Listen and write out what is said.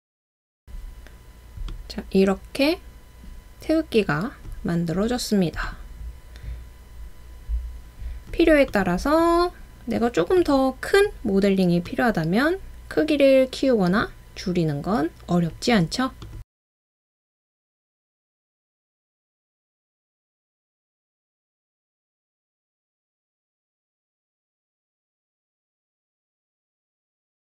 자, 이렇게 태극기가 만들어졌습니다. 필요에 따라서 내가 조금 더 큰 모델링이 필요하다면 크기를 키우거나 줄이는 건 어렵지 않죠?